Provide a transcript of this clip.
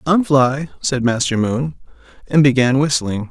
"I'm Fly," said Master Moon, and began whistling.